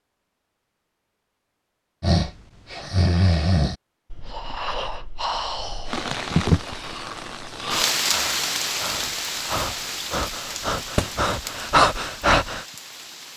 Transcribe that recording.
(no speech)